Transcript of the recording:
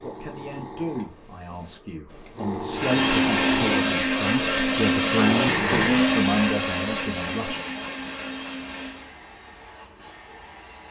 What can the ant do, I ask you, on the slope of that holiday front, where the ground falls from under her in a rush?